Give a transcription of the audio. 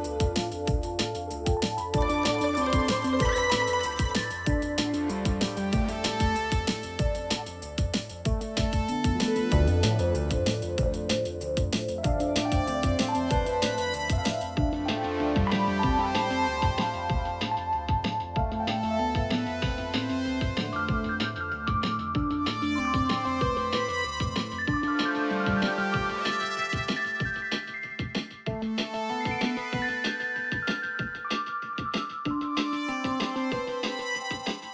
(no speech)